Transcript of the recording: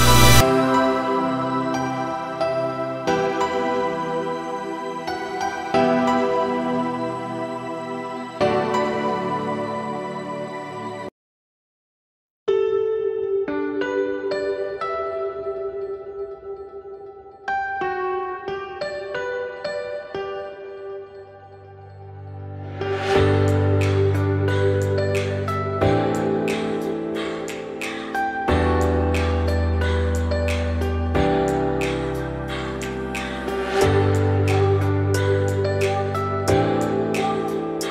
(no speech)